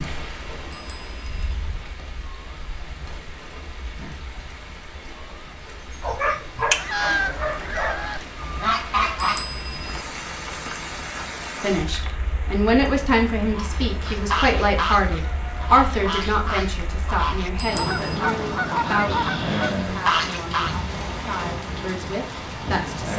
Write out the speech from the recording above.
Finished, and when it was time for him to speak, he was quite light-hearted. Arthur did not venture to stop near Hetty, but merely bowed and passed along the opposite side of the bird's whip, that's to